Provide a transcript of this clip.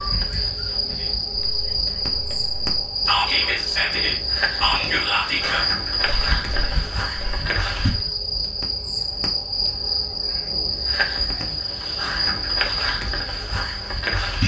Talking is sensitive. Ungulatiker.